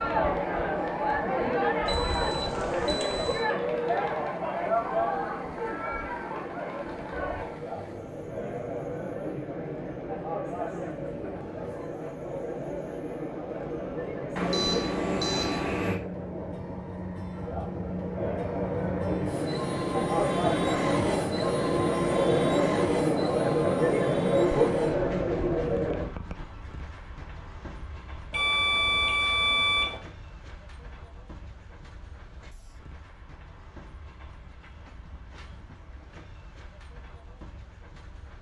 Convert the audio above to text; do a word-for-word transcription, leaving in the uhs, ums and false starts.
(no speech)